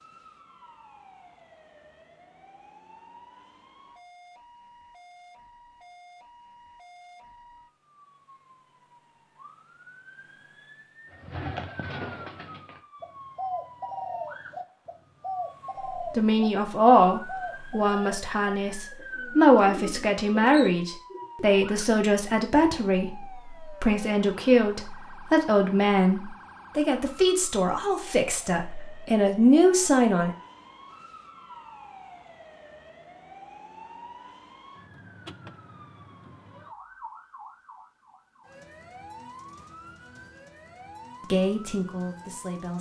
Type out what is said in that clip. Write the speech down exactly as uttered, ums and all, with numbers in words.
The meaning of all, one must harness. My wife is getting married. They, the soldiers at the battery. Prince Andrew killed. That old man. They got the feed store all fixed up and a new sign on it. Gay tinkle of the sleigh bells.